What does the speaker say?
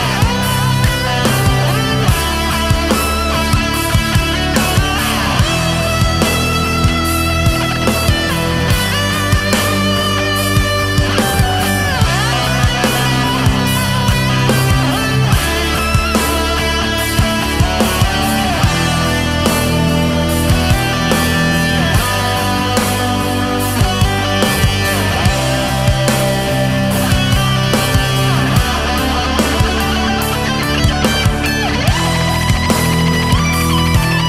(no speech)